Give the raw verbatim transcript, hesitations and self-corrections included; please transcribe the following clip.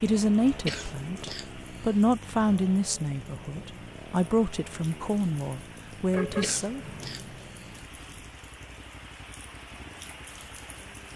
It is a native plant, but not found in this neighbourhood. I brought it from Cornwall, where it is so